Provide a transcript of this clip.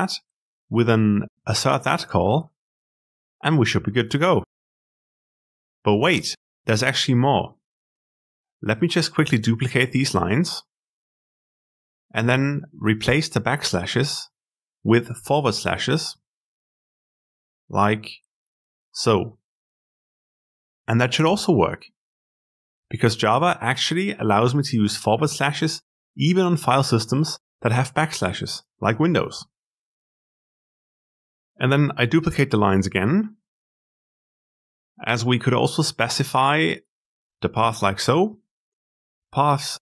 that with an assert that call, and we should be good to go. But wait, there's actually more. Let me just quickly duplicate these lines and then replace the backslashes with forward slashes like so. And that should also work, because Java actually allows me to use forward slashes even on file systems that have backslashes, like Windows. And then I duplicate the lines again, as we could also specify the path like so. Paths